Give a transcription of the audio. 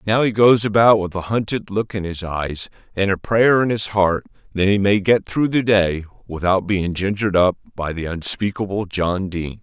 Now he goes about with a hunted look in his eyes and a prayer in his heart that he may get through the day without being gingered up by the unspeakable John Dean.